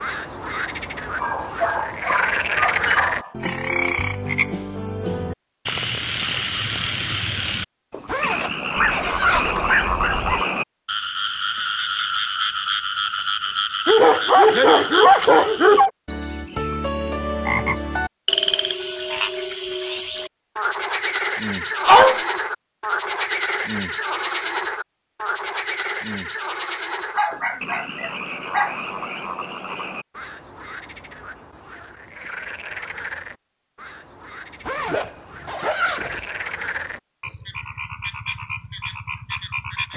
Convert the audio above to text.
(no speech)